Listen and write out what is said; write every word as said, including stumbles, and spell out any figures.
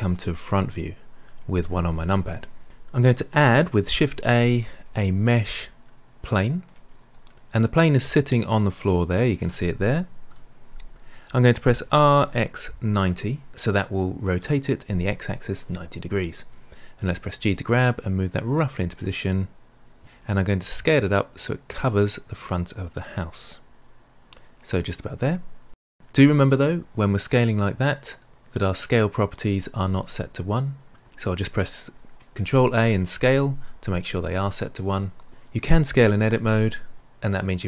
come to front view with one on my numpad. I'm going to add with Shift A a mesh plane, and the plane is sitting on the floor there, you can see it there. I'm going to press R X ninety, so that will rotate it in the X-axis ninety degrees. And let's press G to grab and move that roughly into position. And I'm going to scale it up so it covers the front of the house. So just about there. Do remember though, when we're scaling like that, that our scale properties are not set to one. So I'll just press Control A and scale to make sure they are set to one. You can scale in edit mode, and that means you